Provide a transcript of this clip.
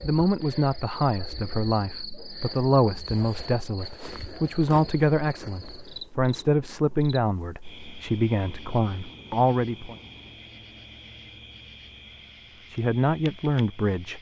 The moment was not the highest of her life, but the lowest and most desolate, which was altogether excellent, for instead of slipping downward, she began to climb. She had not yet learned bridge,